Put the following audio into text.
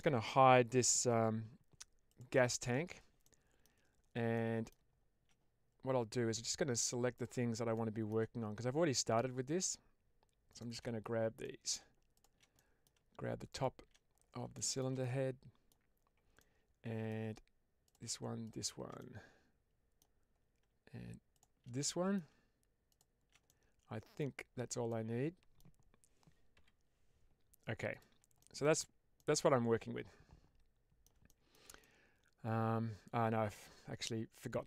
going to hide this gas tank, and what I'll do is I'm just going to select the things that I want to be working on, because I've already started with this. So I'm just going to grab these, grab the top of the cylinder head, and this one, and this one. I think that's all I need. Okay, so that's what I'm working with. No, I've actually forgot